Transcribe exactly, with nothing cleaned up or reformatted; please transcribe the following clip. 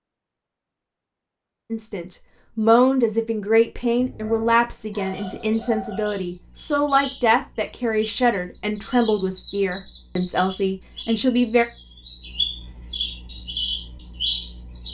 Instant, moaned as if in great pain, and relapsed again into insensibility, so like death that Carrie shuddered and trembled with fear. "Elsie, and she'll be very